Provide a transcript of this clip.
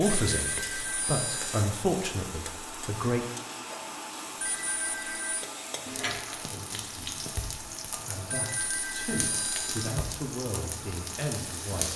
Author's ink, but unfortunately, the great and that too without the world being any white.